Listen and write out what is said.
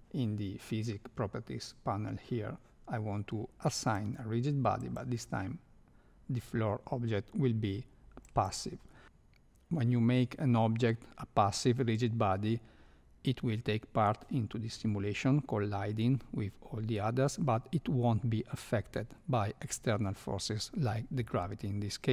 in the physics properties panel here, I want to assign a rigid body, but this time the floor object will be passive. When you make an object a passive rigid body, it will take part into the simulation, colliding with all the others, but it won't be affected by external forces like the gravity in this case.